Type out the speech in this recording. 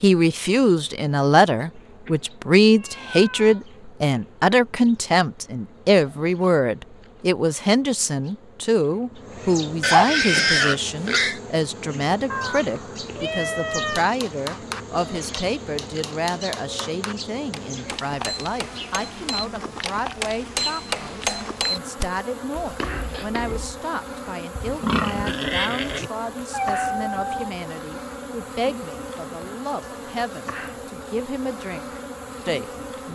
He refused in a letter which breathed hatred and utter contempt in every word. It was Henderson, too, who resigned his position as dramatic critic because the proprietor of his paper did rather a shady thing in private life. I came out of Broadway Chop House and started north when I was stopped by an ill-clad, downtrodden specimen of humanity who begged me for the love of heaven to give him a drink. Stay.